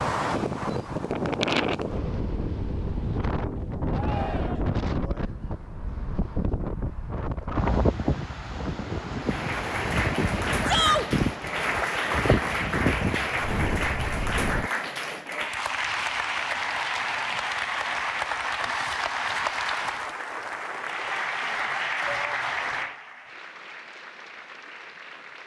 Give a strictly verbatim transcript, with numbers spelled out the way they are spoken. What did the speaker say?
(no speech)